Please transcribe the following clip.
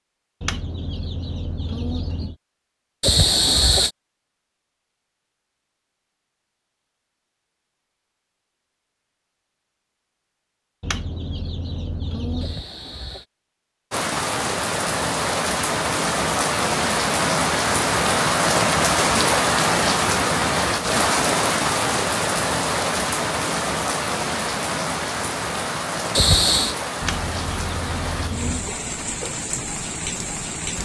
(no speech)